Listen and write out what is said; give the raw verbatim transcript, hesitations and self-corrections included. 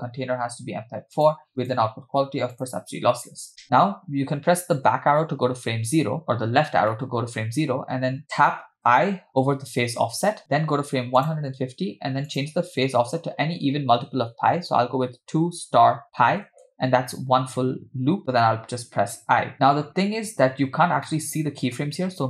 container has to be M type four with an output quality of perceptually lossless. Now you can press the back arrow to go to frame zero or the left arrow to go to frame zero and then tap I over the phase offset, then go to frame one hundred fifty and then change the phase offset to any even multiple of pi. So I'll go with two star pi. And that's one full loop, so then I'll just press I. Now the thing is that you can't actually see the keyframes here, so